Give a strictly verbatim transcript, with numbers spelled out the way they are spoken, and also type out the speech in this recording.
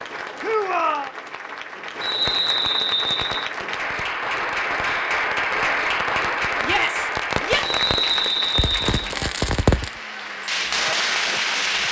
Tua! Yes! Yes!